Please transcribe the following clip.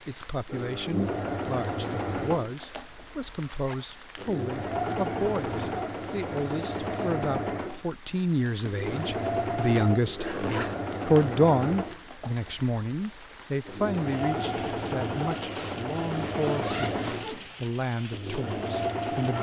Its population, large though it was composed wholly of boys. The oldest were about 14 years of age, the youngest 8. Toward dawn the next morning they finally reached that much longed for country, the land of toys, and the